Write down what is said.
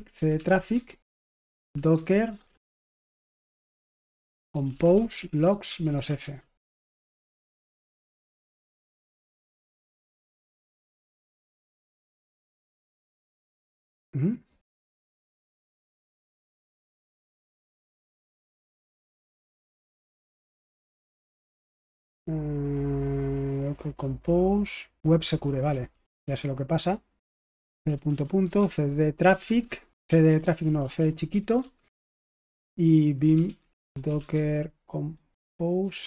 traffic docker compose logs -f. Compose web secure, vale, ya sé lo que pasa. cd traffic no, c chiquito y vim docker compose